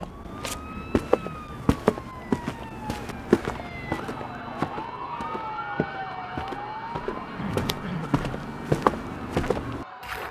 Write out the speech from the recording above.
(no speech)